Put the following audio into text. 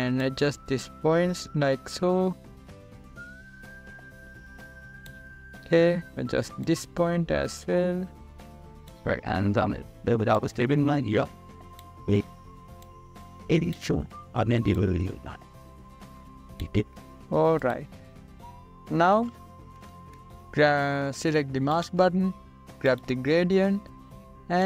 and adjust these points like so. Okay, adjust this point as well. Right, and there without saving line here. Wait, edition, and then it will be done. All right. Now, select the mouse button, grab the gradient,